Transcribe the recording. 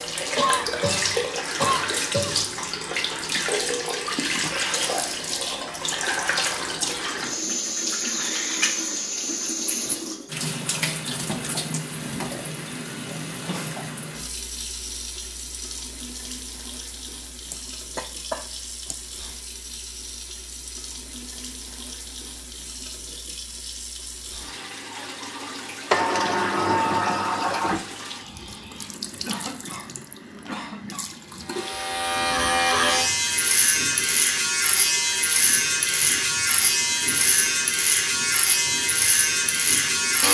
(no speech)